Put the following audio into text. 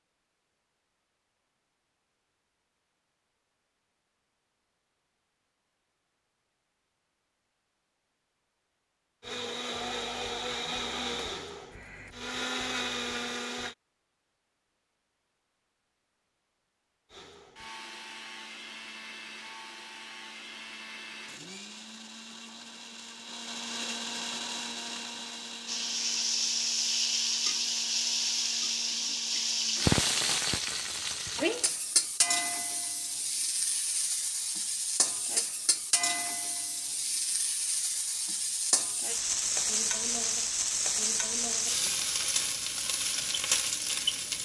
(no speech)